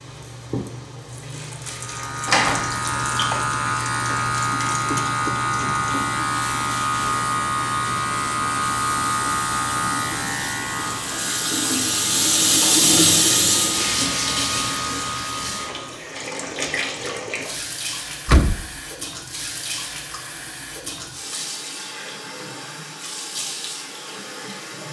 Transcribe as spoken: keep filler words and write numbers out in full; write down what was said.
(no speech)